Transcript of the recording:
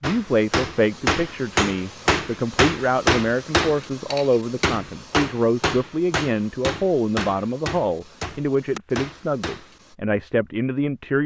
View places faked the picture to me, the complete route of American forces all over the continent. These rose swiftly again to a hole in the bottom of the hull, into which it fitted snugly, and I stepped into the interior